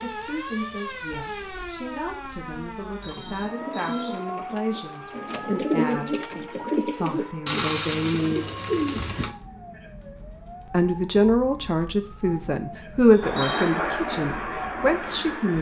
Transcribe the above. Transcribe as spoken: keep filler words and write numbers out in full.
Susan's Sophia. She nods to them with a look of satisfaction and pleasure, and adds, "Thought they would obey me." Under the general charge of Susan, who is at work in the kitchen, whence she can